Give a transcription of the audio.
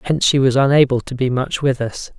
hence she was unable to be much with us.